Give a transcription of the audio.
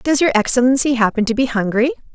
Does Your Excellency happen to be hungry?